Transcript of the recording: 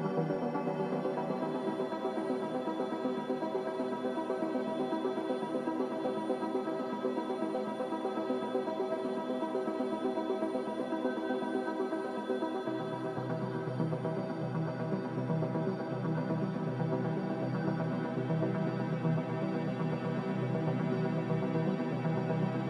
(no speech)